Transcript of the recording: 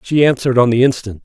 She answered on the instant.